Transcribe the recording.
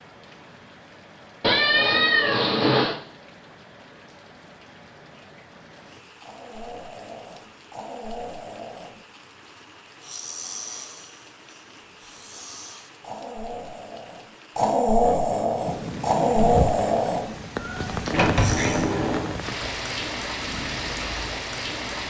(no speech)